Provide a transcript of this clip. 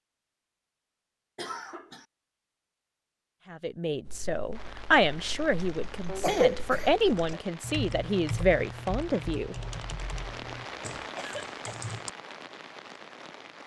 Have it made so. I am sure he would consent, for anyone can see that he is very fond of you.